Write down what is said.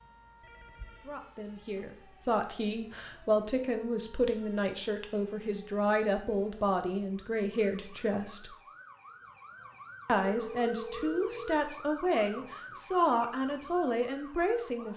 "Brought them here," thought he, while Tíkhon was putting the nightshirt over his dried up old body and gray‐haired chest. And 2 steps away saw Anatole embracing the